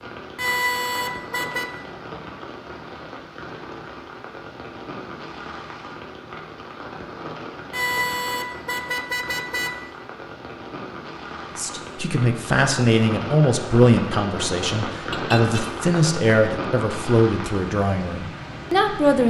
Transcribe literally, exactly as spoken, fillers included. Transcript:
You can make fascinating and almost brilliant conversation out of the thinnest air that ever floated through a drawing room. Not brother